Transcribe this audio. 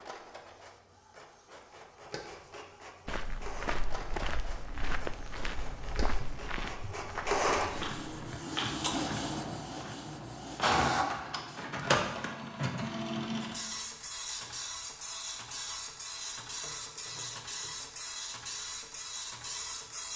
(no speech)